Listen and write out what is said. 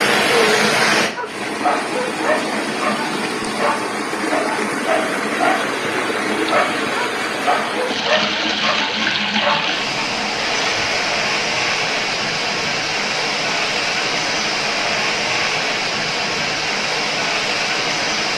(no speech)